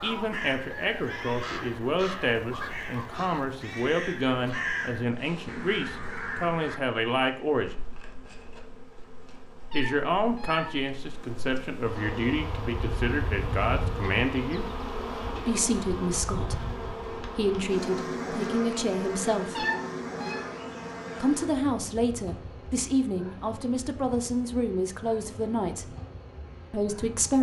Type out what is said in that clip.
Even after agriculture is well established and commerce is well begun, as in ancient Greece, colonies have a like origin. Is your own conscientious conception of your duty to be considered as God's command to you? Be seated, Miss Scott, he entreated, taking a chair himself. Come to the house later, this evening, after Mr. Brotherson's room is closed for the night. I propose to experiment